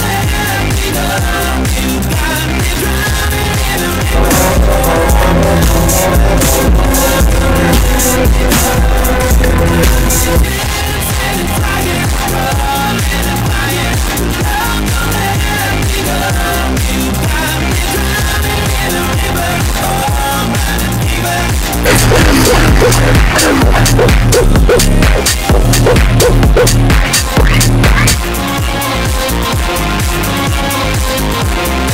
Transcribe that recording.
(no speech)